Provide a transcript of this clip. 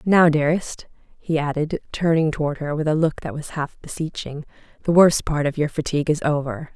Now, dearest," he added, turning toward her with a look that was half beseeching, "the worst part of your fatigue is over.